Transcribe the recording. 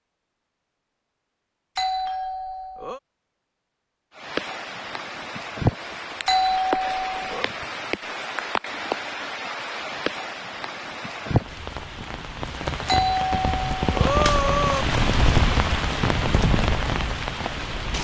(no speech)